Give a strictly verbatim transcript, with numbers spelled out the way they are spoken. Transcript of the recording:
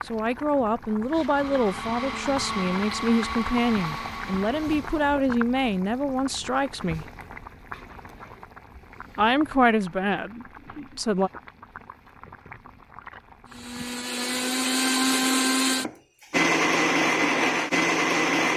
So I grow up, and little by little, Father trusts me and makes me his companion. And let him be put out as he may, never once strikes me. I am quite as bad, said Li-